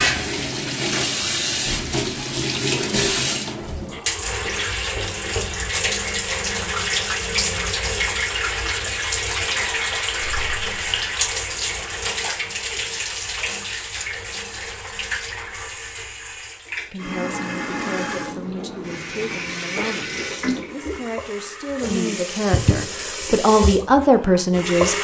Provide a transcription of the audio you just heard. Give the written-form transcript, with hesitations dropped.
Comparison with the character from which he was taken in Maloma. This character still remains a character, but all the other personages